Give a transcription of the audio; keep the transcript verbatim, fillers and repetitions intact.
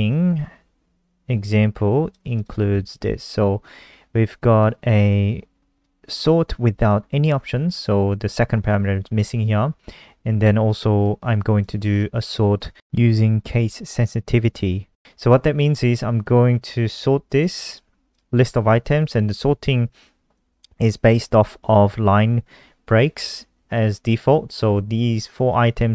example includes this. So we've got a sort without any options, so the second parameter is missing here. And then also I'm going to do a sort using case sensitivity. So what that means is I'm going to sort this list of items, and the sorting is based off of line breaks as default. So these four items